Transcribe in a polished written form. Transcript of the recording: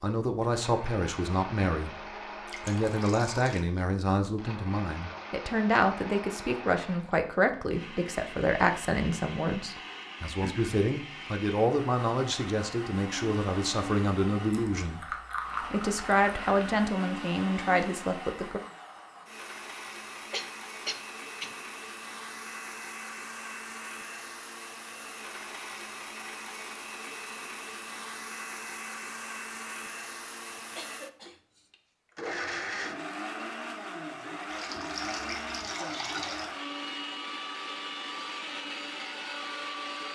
I know that what I saw perish was not Mary, and yet in the last agony Mary's eyes looked into mine. It turned out that they could speak Russian quite correctly, except for their accent in some words. As was befitting, I did all that my knowledge suggested to make sure that I was suffering under no delusion. It described how a gentleman came and tried his luck with the girl.